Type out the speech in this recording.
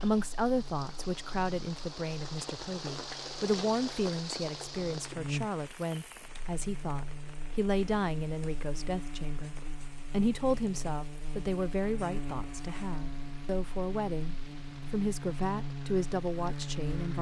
Amongst other thoughts which crowded into the brain of Mr. Purdy were the warm feelings he had experienced toward Charlotte when, as he thought, he lay dying in Enrico's death chamber, and he told himself that they were very right thoughts to have, though for a wedding, from his cravat to his double watch chain and